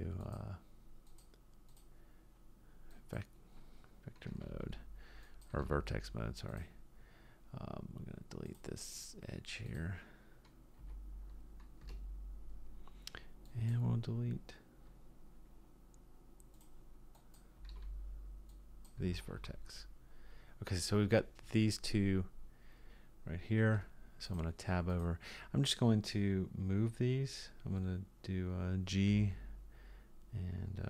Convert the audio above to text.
vector mode, or vertex mode, sorry. I'm going to delete this edge here. And we'll delete these vertex. Okay, so we've got these two right here. So I'm going to tab over. I'm just going to move these. I'm going to do G and